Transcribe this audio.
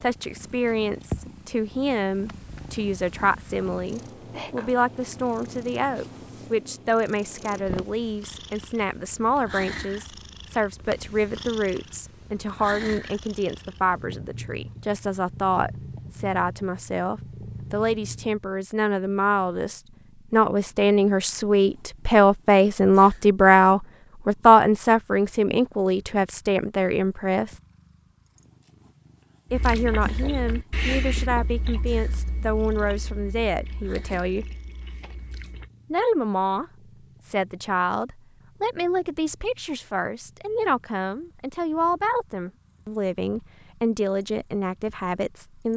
Such experience to him, to use a trite simile, will be like the storm to the oak, which, though it may scatter the leaves and snap the smaller branches, serves but to rivet the roots, and to harden and condense the fibres of the tree. "Just as I thought," said I to myself. "The lady's temper is none of the mildest, notwithstanding her sweet, pale face and lofty brow, where thought and suffering seem equally to have stamped their impress. If I hear not him, neither should I be convinced though one rose from the dead," he would tell you. "No, mamma," said the child, "let me look at these pictures first, and then I'll come and tell you all about them." Living and diligent and active habits in